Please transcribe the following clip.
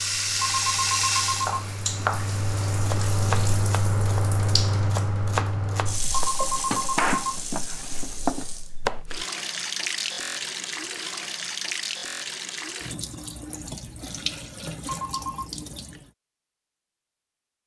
(no speech)